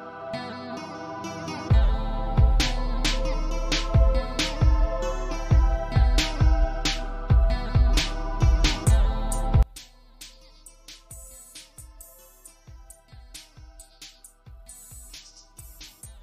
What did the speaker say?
(no speech)